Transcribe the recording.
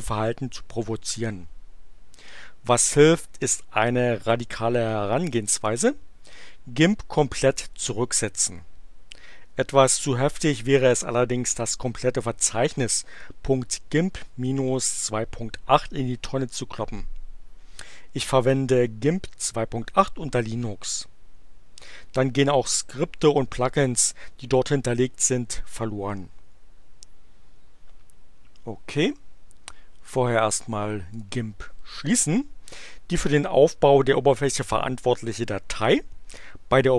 Verhalten zu provozieren. Was hilft, ist eine radikale Herangehensweise: GIMP komplett zurücksetzen. Etwas zu heftig wäre es allerdings, das komplette Verzeichnis .gimp-2.8 in die Tonne zu kloppen. Ich verwende GIMP 2.8 unter Linux. Dann gehen auch Skripte und Plugins, die dort hinterlegt sind, verloren. Okay, vorher erstmal GIMP schließen. Die für den Aufbau der Oberfläche verantwortliche Datei. Bei der